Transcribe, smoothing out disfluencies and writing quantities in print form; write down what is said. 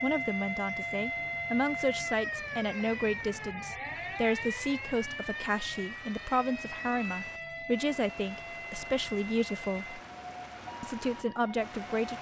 One of them went on to say, "Among such sites, and at no great distance, there is the sea coast of Akashi in the province of Harima, which is, I think, especially beautiful. It constitutes an object of great